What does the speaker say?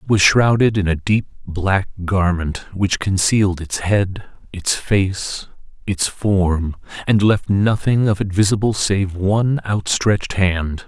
was shrouded in a deep black garment which concealed its head, its face, its form, and left nothing of it visible save one outstretched hand.